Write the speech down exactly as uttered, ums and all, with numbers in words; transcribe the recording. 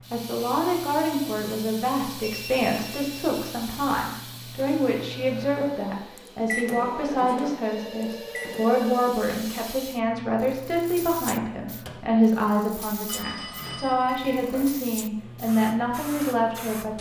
As the lawn at Gardencourt was a vast expanse, this took some time, during which she observed that, as he walked beside his hostess, Lord Warburton kept his hands rather stiffly behind him, and his eyes upon the ground, saw she had been seen, and that nothing was left her but